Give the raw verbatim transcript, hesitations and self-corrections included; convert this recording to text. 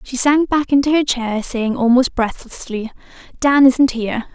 She sank back into her chair, saying almost breathlessly, "Dan isn't here.